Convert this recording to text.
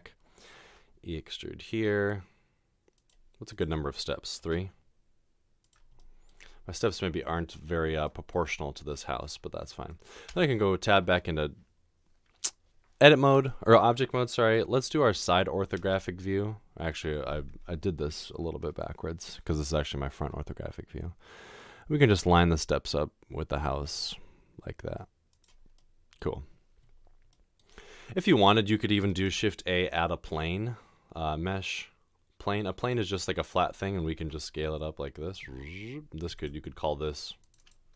E-extrude here. What's a good number of steps? 3? My steps maybe aren't very proportional to this house, but that's fine. Then I can go tab back into edit mode, or object mode, sorry. Let's do our side orthographic view. Actually, I did this a little bit backwards because this is actually my front orthographic view. We can just line the steps up with the house like that. Cool. If you wanted, you could even do Shift-A, add a plane, mesh. Plane. A plane is just like a flat thing, and we can just scale it up like this. You could call this